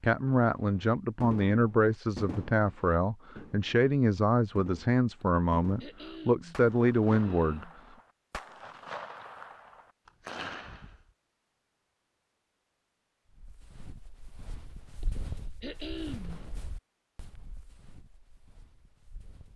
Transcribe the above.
Captain Ratlin jumped upon the inner braces of the taffrail, and shading his eyes with his hands for a moment, looked steadily to windward.